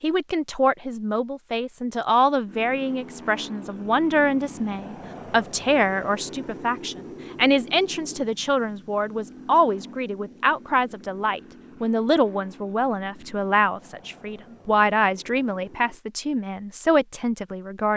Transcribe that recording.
He would contort his mobile face into all the varying expressions of wonder and dismay, of terror or stupefaction, and his entrance to the children's ward was always greeted with outcries of delight when the little ones were well enough to allow of such freedom. Wide eyes dreamily passed the two men so attentively regarding